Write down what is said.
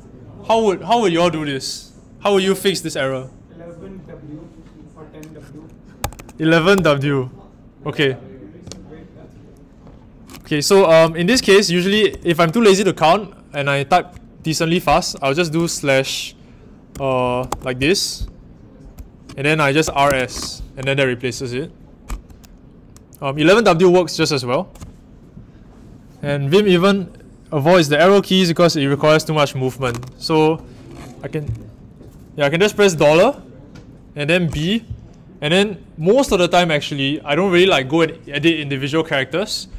How would you all do this? How would you fix this error? 11W or 10W. 11W. Okay. Okay, so in this case, usually if I'm too lazy to count and I type decently fast, I'll just do slash like this, and then I just RS, and then that replaces it. 11W works just as well. And Vim even avoids the arrow keys because it requires too much movement. So I can just press $, and then B, and then most of the time actually I don't really like go and edit individual characters.